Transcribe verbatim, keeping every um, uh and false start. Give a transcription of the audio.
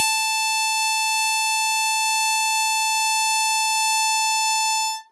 (no speech)